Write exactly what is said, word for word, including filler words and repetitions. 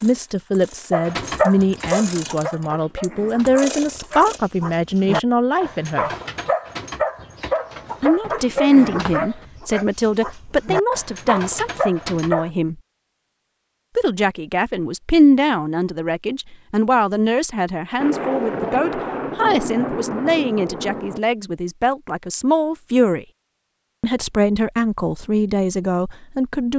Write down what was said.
Mister Phillips said Minnie Andrews was a model pupil and there isn't a spark of imagination or life in her. "I'm not defending him," said Matilda, "but they must have done something to annoy him." Little Jackie Gaffin was pinned down under the wreckage, and while the nurse had her hands full with the boat, Hyacinth was laying into Jackie's legs with his belt like a small fury. Had sprained her ankle three days ago and could do